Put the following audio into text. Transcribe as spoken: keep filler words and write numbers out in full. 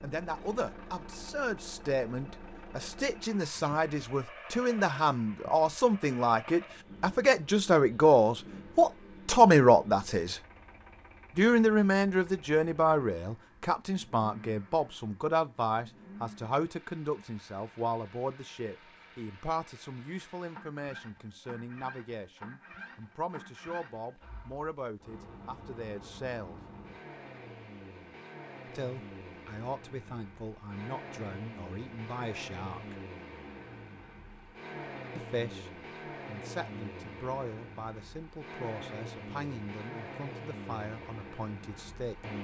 And then that other absurd statement, a stitch in the side is worth two in the hand, or something like it. I forget just how it goes. What tommy rot that is. During the remainder of the journey by rail, Captain Spark gave Bob some good advice as to how to conduct himself while aboard the ship. He imparted some useful information concerning navigation and promised to show Bob more about it after they had sailed. Still, I ought to be thankful I'm not drowned or eaten by a shark. The fish and set them to broil by the simple process of hanging them in front of the fire on a pointed stick.